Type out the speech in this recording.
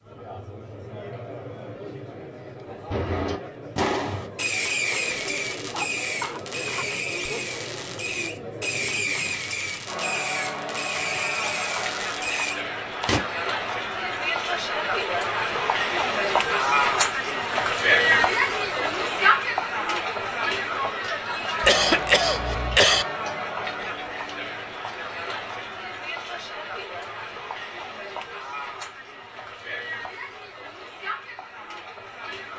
(no speech)